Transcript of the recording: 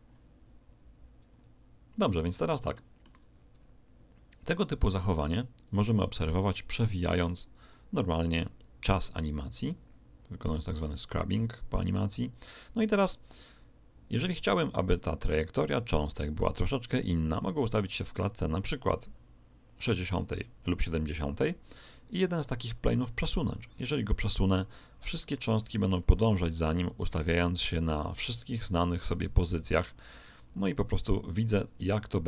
Dobrze, więc teraz tak. Tego typu zachowanie możemy obserwować przewijając normalnie czas animacji, wykonując tak zwany scrubbing po animacji. No i teraz, jeżeli chciałem, aby ta trajektoria cząstek była troszeczkę inna, mogę ustawić się w klatce na przykład 60 lub 70 i jeden z takich plane'ów przesunąć. Jeżeli go przesunę, wszystkie cząstki będą podążać za nim, ustawiając się na wszystkich znanych sobie pozycjach. No i po prostu widzę, jak to